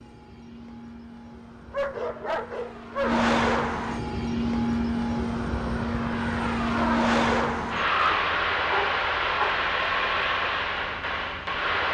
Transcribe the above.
(no speech)